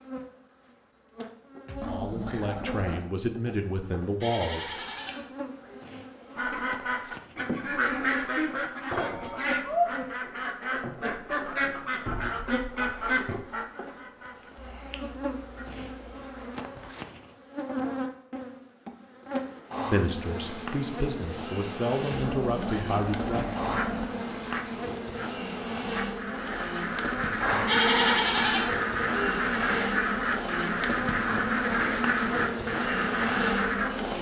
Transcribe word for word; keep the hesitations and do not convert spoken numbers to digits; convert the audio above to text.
All in select train was admitted within the walls. Ministers, whose business was seldom interrupted by reflection,